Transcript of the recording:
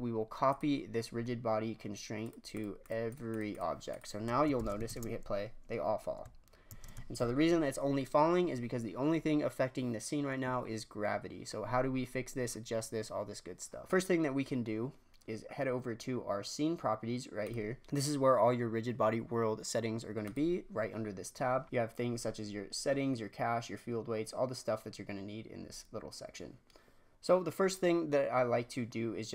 we will copy this rigid body constraint to every object. So now you'll notice if we hit play, they all fall. And so the reason it's only falling is because the only thing affecting the scene right now is gravity. So how do we fix this, adjust this, all this good stuff? First thing that we can do is head over to our scene properties right here. This is where all your rigid body world settings are going to be, right under this tab. You have things such as your settings, your cache, your field weights, all the stuff that you're going to need in this little section. So the first thing that I like to do is